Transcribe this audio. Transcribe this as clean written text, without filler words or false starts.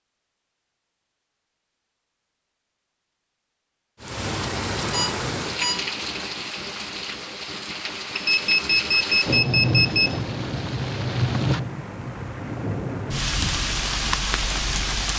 (no speech)